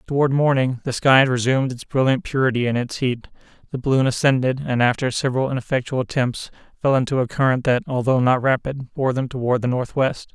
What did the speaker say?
Toward morning, the sky had resumed its brilliant purity and its heat. The balloon ascended, and after several ineffectual attempts, fell into a current that, although not rapid, bore them toward the northwest.